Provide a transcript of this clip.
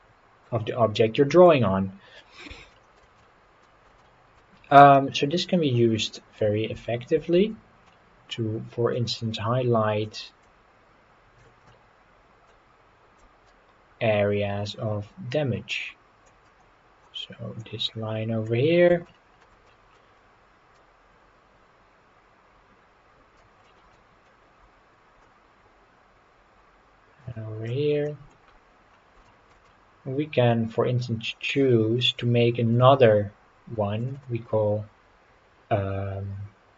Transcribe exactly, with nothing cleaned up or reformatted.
of the object you're drawing on. Um, so this can be used very effectively to, for instance, highlight areas of damage. So this line over here, and over here, we can, for instance, choose to make another one we call um,